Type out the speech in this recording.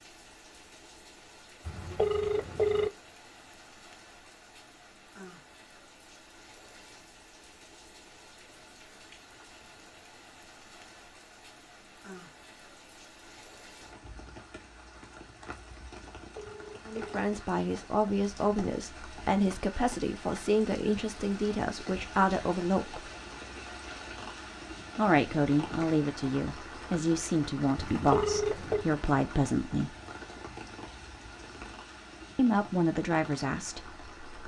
Friends by his obvious openness and his capacity for seeing the interesting details which others overlook. All right, Cody, I'll leave it to you, as you seem to want to be boss, he replied pleasantly. Came up, one of the drivers asked.